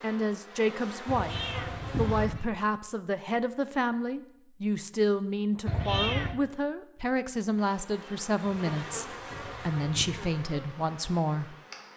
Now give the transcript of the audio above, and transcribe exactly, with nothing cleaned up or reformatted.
And as Jacob's wife, the wife perhaps of the head of the family, you still mean to quarrel with her? Paroxysm lasted for several minutes, and then she fainted once more.